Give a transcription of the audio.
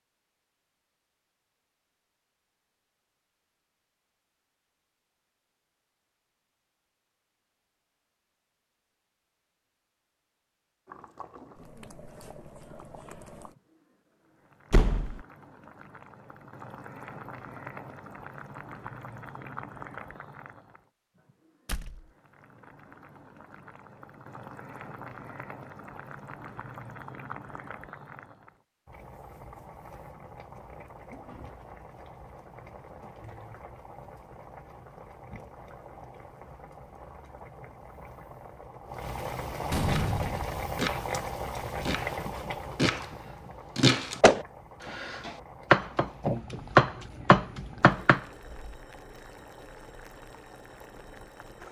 (no speech)